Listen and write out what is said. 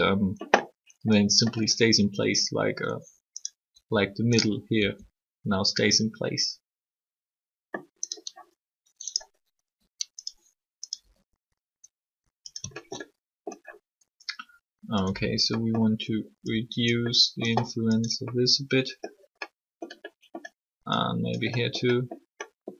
then simply stays in place, like the middle here now stays in place. Okay, so we want to reduce the influence of this a bit, and maybe here too.